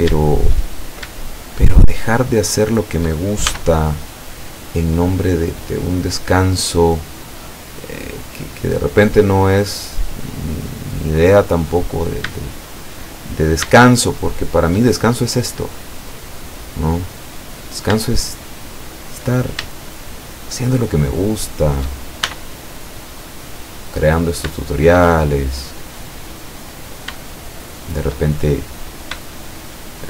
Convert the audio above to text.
Pero dejar de hacer lo que me gusta en nombre de un descanso que de repente no es mi idea tampoco de descanso, porque para mí descanso es esto, ¿no? Descanso es estar haciendo lo que me gusta, creando estos tutoriales, de repente